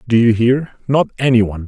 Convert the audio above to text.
Do you hear? Not anyone.